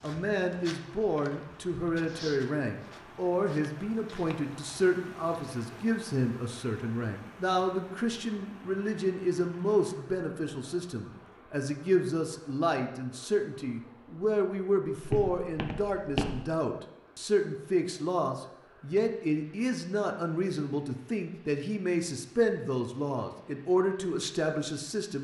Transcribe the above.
a man is born to hereditary rank, or his being appointed to certain offices gives him a certain rank. Now, the Christian religion is a most beneficial system, as it gives us light and certainty where we were before in darkness and doubt, certain fixed laws, yet it is not unreasonable to think that he may suspend those laws in order to establish a system